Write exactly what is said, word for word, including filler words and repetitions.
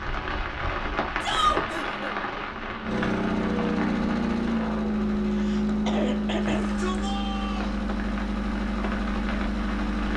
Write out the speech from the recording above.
(no speech)